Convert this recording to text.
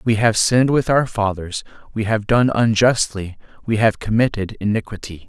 We have sinned with our fathers, we have done unjustly, we have committed iniquity.